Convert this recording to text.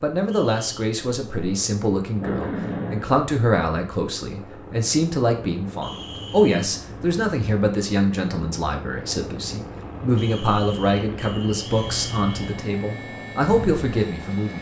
But nevertheless, Grace was a pretty, simple-looking girl and clung to her ally closely and seemed to like being fondled. "Oh yes, there's nothing here but this young gentleman's library," said Lucy, moving a pile of ragged, coverless books onto the table. "I hope you'll forgive me for moving